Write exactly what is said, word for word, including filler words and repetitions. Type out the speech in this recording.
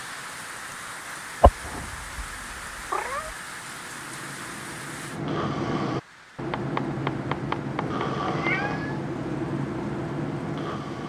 (no speech)